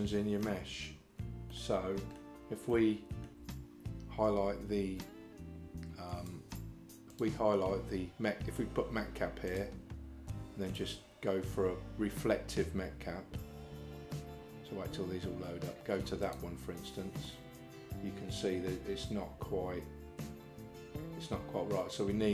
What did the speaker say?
in your mesh. So if we highlight the if we put matcap here and then just go for a reflective matcap, so wait till these all load up, go to that one for instance, you can see that it's not quite right, so we need